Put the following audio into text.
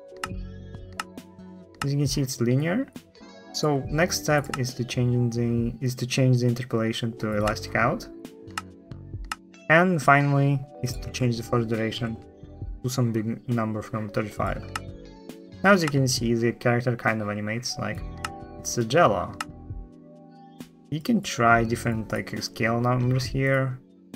As you can see, it's linear. So next step is to change the interpolation to elastic out. And finally is to change the force duration to some big number from 35. Now as you can see, the character kind of animates like it's a jello. You can try different like scale numbers here.